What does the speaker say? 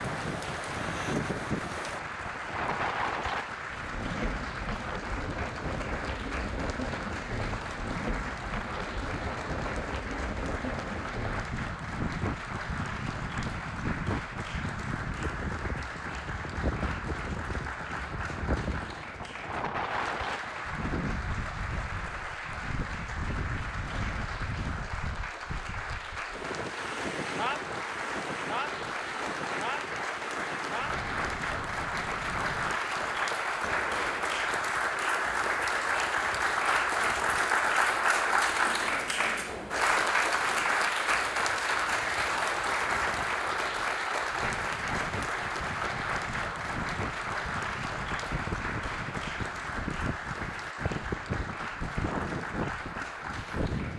(no speech)